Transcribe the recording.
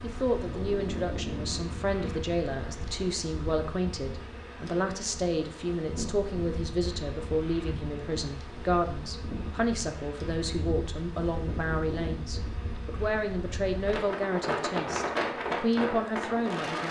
He thought that the new introduction was some friend of the jailer, as the two seemed well acquainted, and the latter stayed a few minutes talking with his visitor before leaving him in prison. Gardens, honeysuckle for those who walked along the bowery lanes, but wearing and betrayed no vulgarity of taste. The queen upon her throne might have